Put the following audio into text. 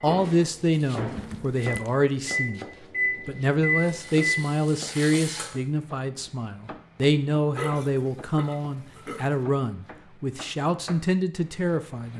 All this they know, for they have already seen it. But nevertheless, they smile a serious, dignified smile. They know how they will come on at a run, with shouts intended to terrify them.